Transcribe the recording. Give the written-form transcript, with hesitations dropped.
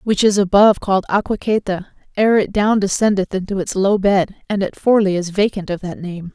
which is above called Aquaqueta, ere it down descendeth into its low bed, and at Forli is vacant of that name.